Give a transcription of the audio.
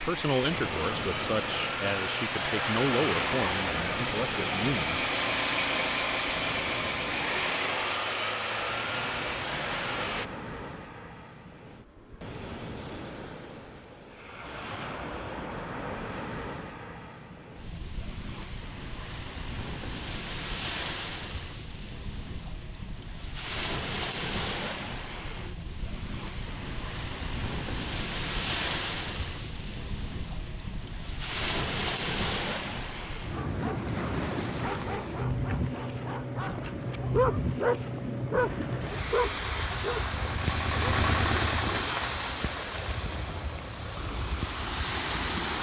personal intercourse with such as she could take no lower form than intellectual communion.